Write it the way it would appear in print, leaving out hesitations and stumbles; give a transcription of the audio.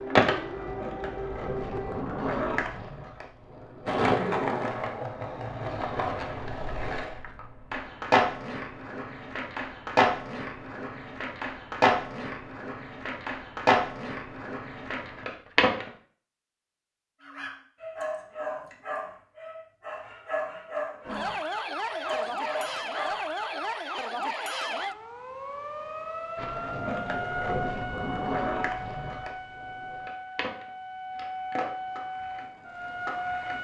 (no speech)